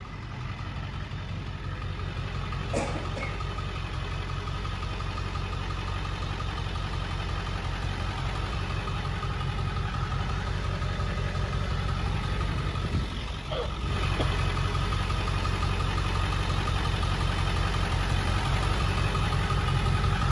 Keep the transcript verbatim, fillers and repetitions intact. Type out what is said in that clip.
(no speech)